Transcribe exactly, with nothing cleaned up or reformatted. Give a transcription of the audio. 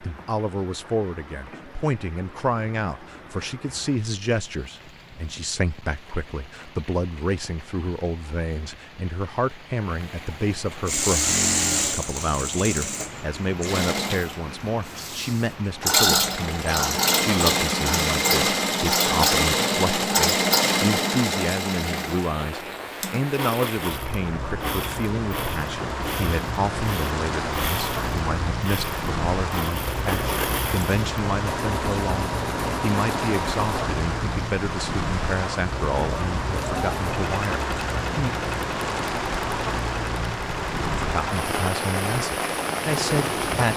Oliver was forward again, pointing and crying out, for she could see his gestures, and she sank back quickly, the blood racing through her old veins, and her heart hammering at the base of her throat. A couple of hours later, as Mabel went upstairs once more, she met Mister Phillips coming down. She loved to see him like this, his confident, flushed face, the enthusiasm in his blue eyes, and the knowledge of his pain pricked her feeling with passion. He had often been later than this, who might have missed from all her human passion. Convention might have been prolonged. He might be exhausted and think it better to sleep in Paris after all, and have forgotten to wire. He forgotten to pass on the message. I said, Pat,